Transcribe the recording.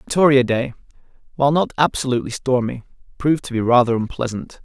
Victoria Day, while not absolutely stormy, proved to be rather unpleasant.